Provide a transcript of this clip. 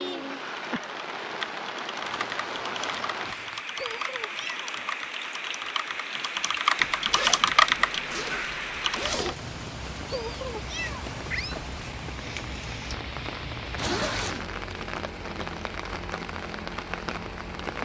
(no speech)